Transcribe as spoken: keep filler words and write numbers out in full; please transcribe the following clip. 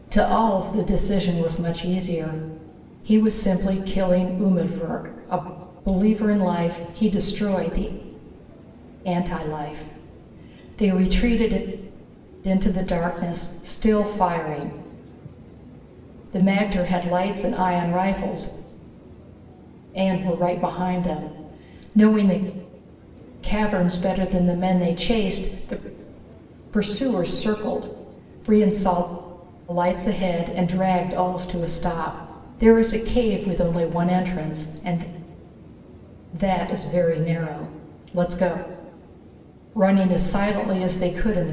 To Alv, the decision was much easier. He was simply killing Umedvirk. A believer in life, he destroyed the anti-life. They retreated into the darkness, still firing. The Magter had lights and ion rifles, and were right behind them. Knowing the caverns better than the men they chased, the pursuers circled. Brian saw the lights ahead and dragged Ulf to a stop. There is a cave with only one entrance, and that is very narrow. Let's go. Running as silently as they could in the